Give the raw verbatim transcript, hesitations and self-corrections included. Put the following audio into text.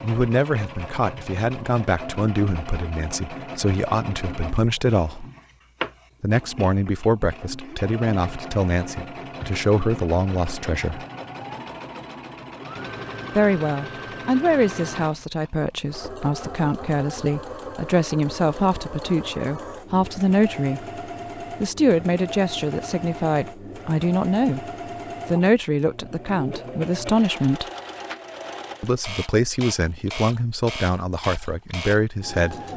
"You would never have been caught if you hadn't gone back to undo him," put in Nancy, "so he oughtn't to have been punished at all." The next morning before breakfast, Teddy ran off to tell Nancy, to show her the long-lost treasure. "Very well. And where is this house that I purchase?" asked the Count carelessly, addressing himself half to Petruchio, half to the notary. The steward made a gesture that signified, "I do not know." The notary looked at the Count with astonishment. Regardless of the place he was in, he flung himself down on the hearthrug and buried his head